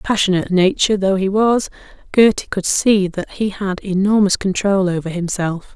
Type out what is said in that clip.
Passionate nature though he was, Gertie could see that he had enormous control over himself.